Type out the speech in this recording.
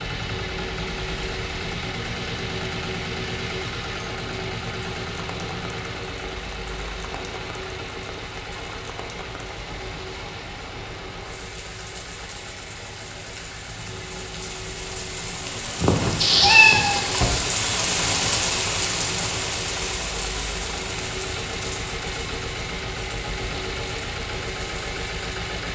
(no speech)